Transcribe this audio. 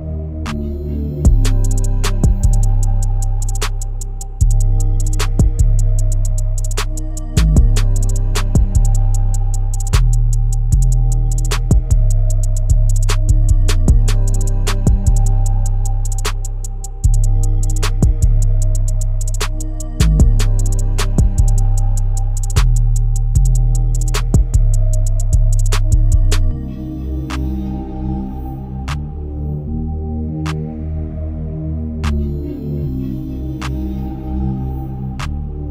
(no speech)